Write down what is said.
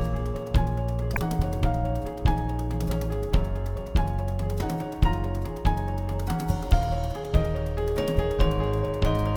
(no speech)